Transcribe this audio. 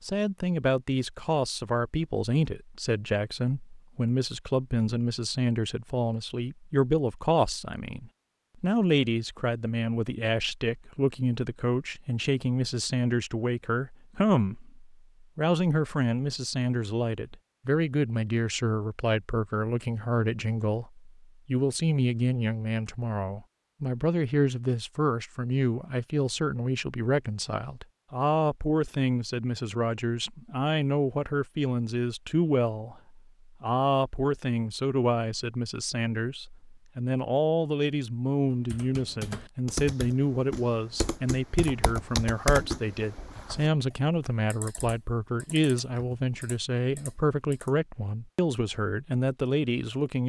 "Sad thing about these costs of our peoples, ain't it?" said Jackson, when Mrs. Clubpins and Mrs. Sanders had fallen asleep. "Your bill of costs, I mean." "Now, ladies," cried the man with the ash stick, looking into the coach and shaking Mrs. Sanders to wake her, "come." Rousing her friend, Mrs. Sanders lighted. "Very good, my dear sir," replied Perker, looking hard at Jingle. "You will see me again, young man, tomorrow. My brother hears of this first from you. I feel certain we shall be reconciled." "Ah, poor thing," said Mrs. Rogers. "I know what her feelin's is too well." "Ah, poor thing, so do I," said Mrs. Sanders. And then all the ladies moaned in unison, and said they knew what it was, and they pitied her from their hearts, they did. "Sam's account of the matter," replied Perker, "is, I will venture to say, a perfectly correct one." Hills was heard, and that the ladies, looking